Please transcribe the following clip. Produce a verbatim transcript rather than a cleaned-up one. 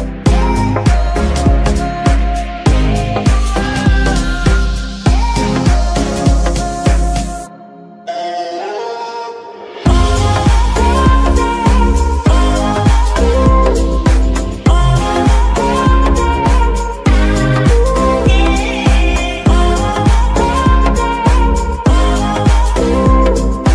(no speech)